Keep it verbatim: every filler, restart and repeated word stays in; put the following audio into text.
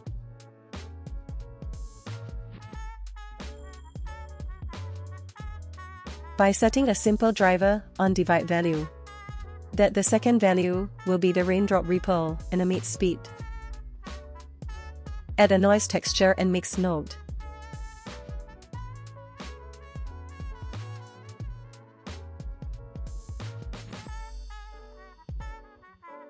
By setting a simple driver on divide value, that the second value will be the raindrop ripple and emit speed. Add a noise texture and mix node.